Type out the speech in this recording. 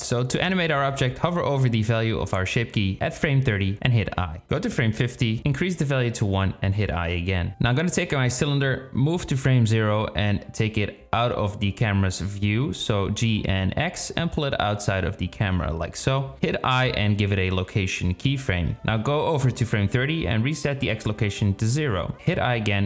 So to animate our object, hover over the value of our shape key at frame 30 and hit I. Go to frame 50, increase the value to 1 and hit I again. Now I'm going to take my cylinder, move to frame 0 and take it out of the camera's view, so G and X, and pull it outside of the camera like so. Hit I and give it a location keyframe. Now go over to frame 30 and reset the X location to 0. Hit I again